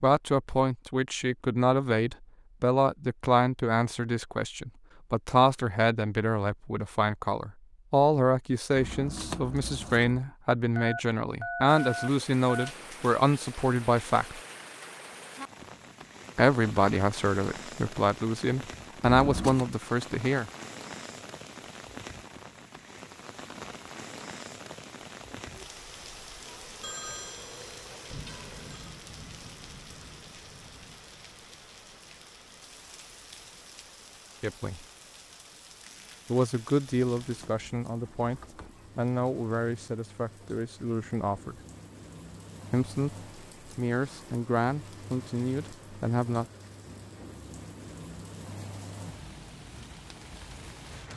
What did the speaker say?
but to a point which she could not evade, Bella declined to answer this question, but tossed her head and bit her lip with a fine color. All her accusations of Mrs. Vrain had been made generally, and, as Lucy noted, were unsupported by fact. "Everybody has heard of it," replied Lucian, "and I was one of the first to hear." Kipling. There was a good deal of discussion on the point, and no very satisfactory solution offered. Simpson, Mears, and Gran continued and have not